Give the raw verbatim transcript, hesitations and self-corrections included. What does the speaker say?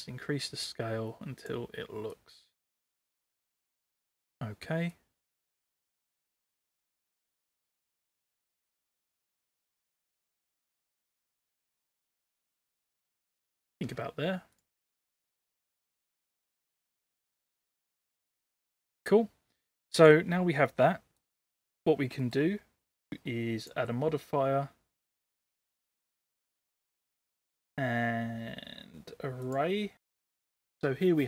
Let's increase the scale until it looks okay. Think about there. Cool. So now we have that. What we can do is add a modifier and array. So here we